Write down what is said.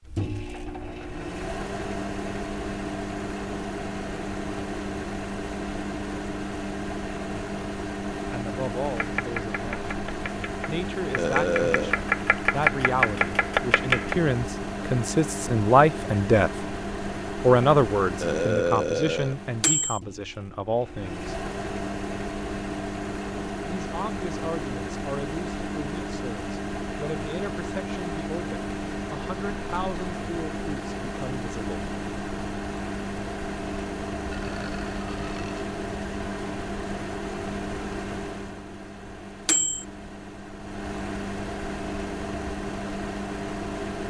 And above all, nature is that condition, that reality, which in appearance consists in life and death, or in other words, in the composition and decomposition of all things. These obvious arguments are adduced for weak souls, but if the inner perception be open, 100,000 clear truths become visible.